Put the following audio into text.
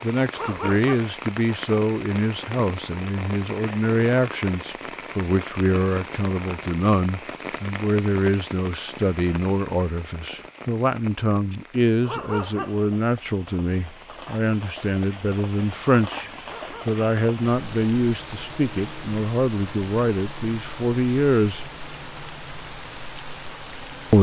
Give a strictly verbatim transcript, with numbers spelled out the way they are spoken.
The next degree is to be so in his house and in his ordinary actions, for which we are accountable to none, and where there is no study nor artifice. The Latin tongue is, as it were, natural to me. I understand it better than French, but I have not been used to speak it, nor hardly to write it, these forty years.